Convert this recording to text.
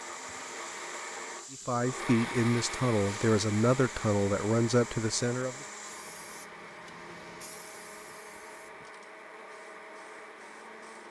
5 feet in this tunnel, there is another tunnel that runs up to the center of it.